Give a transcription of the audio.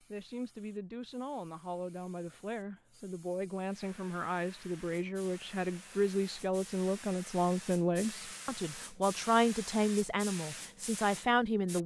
There seems to be the deuce and all in the hollow down by the flare, said the boy, glancing from her eyes to the brazier, which had a grisly skeleton look on its long, thin legs. While trying to tame this animal, since I found him in the